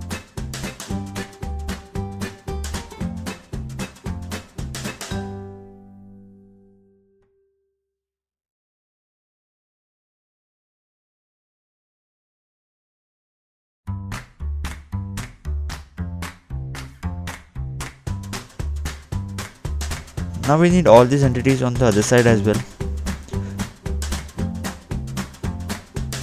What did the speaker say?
Now we need all these entities on the other side as well.